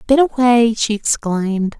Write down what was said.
"Been away!" she exclaimed.